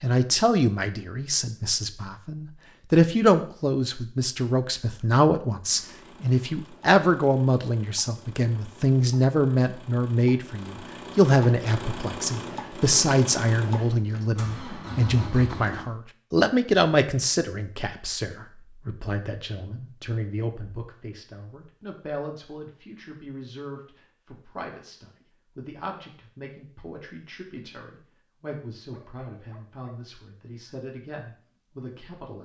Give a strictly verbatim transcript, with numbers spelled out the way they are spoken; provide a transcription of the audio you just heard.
"And I tell you, my dearie," said Mrs. Boffin, "that if you don't close with Mister Rokesmith now at once, and if you ever go a muddling yourself again with things never meant nor made for you, you'll have an apoplexy, besides iron moulding your linen, and you'll break my heart." "Let me get on my considering cap, sir," replied that gentleman, turning the open book face downward. "Of ballads will in future be reserved for private study, with the object of making poetry tributary." Wegg was so proud of having found this word that he said it again, with a capital